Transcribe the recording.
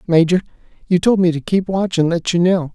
Major, you told me to keep watch and let you know.